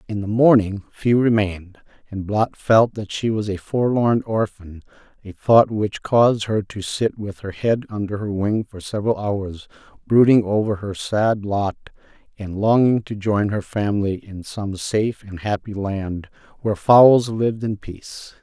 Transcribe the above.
In the morning few remained, and Blot felt that she was a forlorn orphan, a thought which caused her to sit with her head under her wing for several hours, brooding over her sad lot, and longing to join her family in some safe and happy land where fowls lived in peace.